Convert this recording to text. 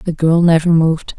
The girl never moved.